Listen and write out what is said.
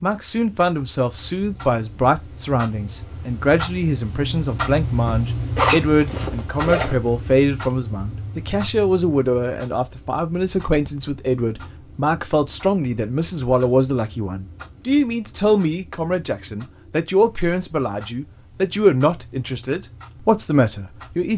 Max soon found himself soothed by his bright surroundings, and gradually his impressions of Blancmange, Edward, and Comrade Prebble faded from his mind. The cashier was a widower, and after 5 minutes acquaintance with Edward, Mark felt strongly that Mrs. Waller was the lucky one. "Do you mean to tell me, Comrade Jackson, that your appearance belied you, that you were not interested? What's the matter? You're